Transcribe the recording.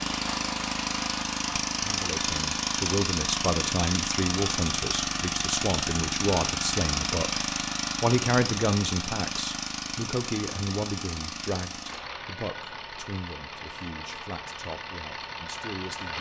Overlooking the wilderness by the time the 3 wolf hunters reached the swamp in which Rod had slain the buck. While he carried the guns and packs, Mukoki and Wabigoon dragged the buck between them to a huge flat-top rock, mysteriously